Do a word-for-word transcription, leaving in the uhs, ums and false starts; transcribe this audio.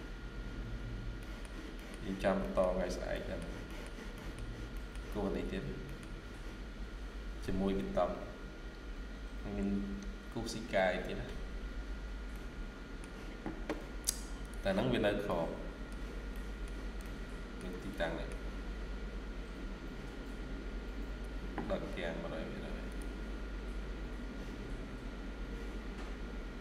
Nhìn chăm to ngày sải cho cô này tiếp chỉ môi cái tầm mình cô xì cài thế nàyแต่นังเวียนขอบเป็นติดตั้งเลยดักแกนมาเลย